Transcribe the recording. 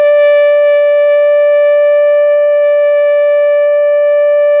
(no speech)